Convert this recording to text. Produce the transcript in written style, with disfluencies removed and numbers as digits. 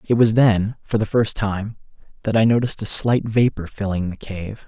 It was then, for the first time, that I noticed a slight vapor filling the cave.